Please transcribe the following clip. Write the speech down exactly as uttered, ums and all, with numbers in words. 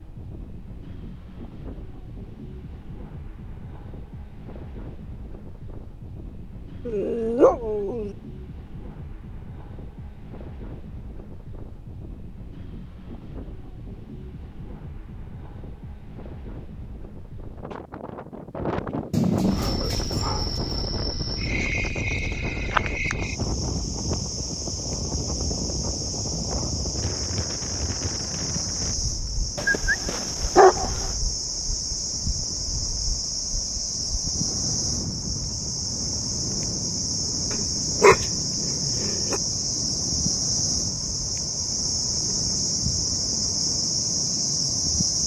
No.